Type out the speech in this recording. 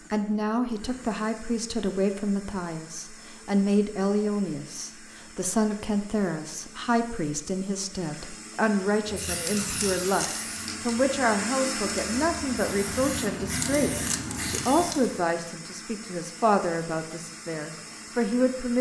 And now he took the high priesthood away from Matthias, and made Elionius, the son of Cantheras, high priest in his stead. Unrighteous and impure lust, from which our household get nothing but reproach and disgrace. He also advised him to speak to his father about this affair, for he would permit